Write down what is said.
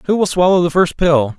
Who will swallow the first pill?